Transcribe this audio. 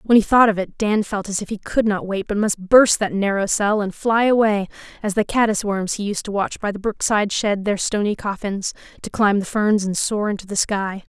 When he thought of it, Dan felt as if he could not wait but must burst that narrow cell and fly away, as the caddis-worms he used to watch by the brookside shed their stony coffins, to climb the ferns and soar into the sky.